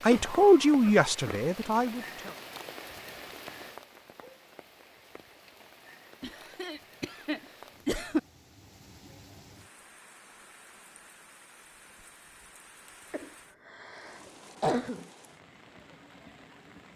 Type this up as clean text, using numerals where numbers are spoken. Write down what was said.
I told you yesterday that I would tell.